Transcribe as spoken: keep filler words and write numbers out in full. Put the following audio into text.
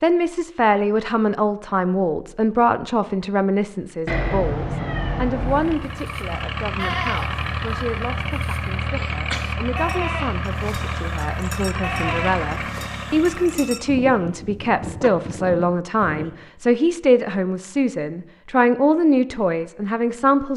Then Missus Fairlie would hum an old-time waltz and branch off into reminiscences of balls, and of one in particular at Government House, where she had lost her satin slipper, and the governor's son had brought it to her and called her Cinderella. He was considered too young to be kept still for so long a time, so he stayed at home with Susan, trying all the new toys and having samples